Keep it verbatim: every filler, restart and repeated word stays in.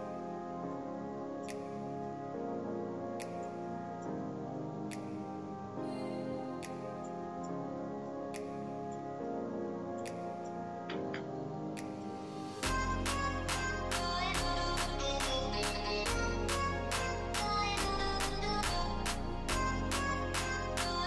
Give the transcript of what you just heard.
(no speech)